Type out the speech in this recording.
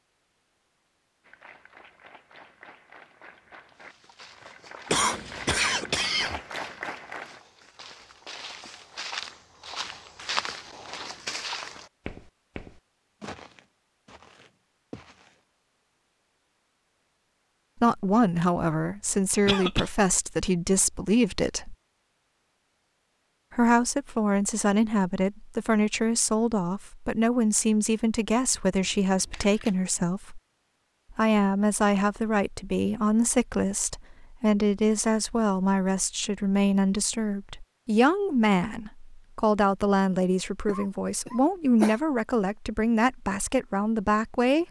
Not one, however, sincerely professed that he disbelieved it. Her house at Florence is uninhabited, the furniture is sold off, but no one seems even to guess whither she has betaken herself. I am, as I have the right to be, on the sick list, and it is as well my rest should remain undisturbed. "Young man," called out the landlady's reproving voice, "won't you never recollect to bring that basket round the back way?"